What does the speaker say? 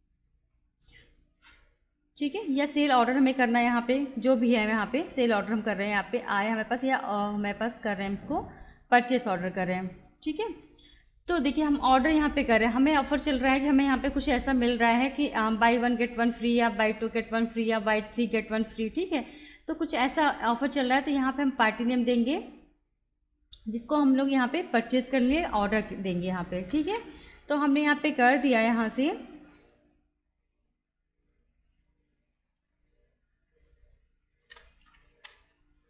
ठीक है। या सेल ऑर्डर हमें करना है यहाँ पे, जो भी है यहाँ पे सेल ऑर्डर हम कर रहे हैं, यहाँ पे आया हमारे पास, या हमारे पास कर रहे हैं इसको परचेस ऑर्डर कर रहे हैं। ठीक है, तो देखिए हम ऑर्डर यहाँ पे कर रहे हैं, हमें ऑफर चल रहा है कि हमें यहाँ पे कुछ ऐसा मिल रहा है कि बाई 1 गेट 1 फ्री, या बाई 2 गेट 1 फ्री, या बाई 3 गेट 1 फ्री। ठीक है, तो कुछ ऐसा ऑफर चल रहा है, तो यहाँ पे हम पार्टी नेम देंगे जिसको हम लोग यहाँ पे परचेस करने लिए ऑर्डर देंगे यहाँ पे। ठीक है, तो हमने यहाँ पे कर दिया यहाँ से।